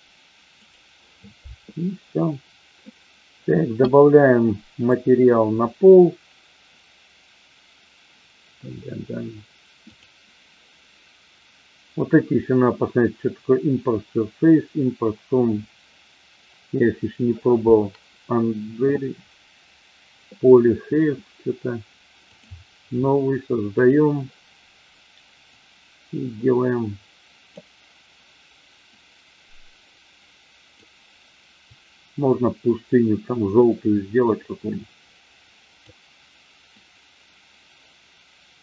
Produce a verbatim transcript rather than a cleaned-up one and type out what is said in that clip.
И все. Так, добавляем материал на пол. Вот эти еще надо посмотреть, что такое import surface, import from. Я их еще не пробовал. Unbury, polyhaze, что-то новый создаем и делаем. Можно пустыню там желтую сделать какую-нибудь.